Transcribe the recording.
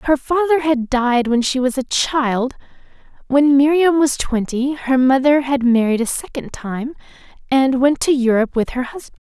Her father had died when she was a child. When Miriam was 20, her mother had married a second time and went to Europe with her husband.